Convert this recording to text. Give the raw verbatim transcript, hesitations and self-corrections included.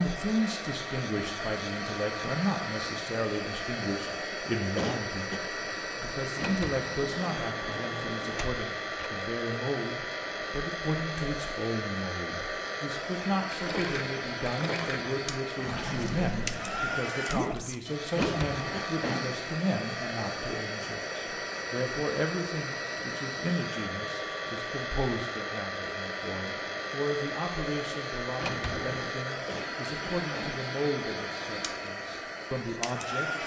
The things distinguished by the intellect are not necessarily distinguished in reality; because the intellect does not apprehend things according to their mode, but according to its own mode. This could not so fittingly be done if they were to refer to true men, because the properties of such men would lead us to men, and not to angels. Therefore everything which is in a genus is composed of matter and form; for the operation belonging to anything is according to the mode of its substance, from the object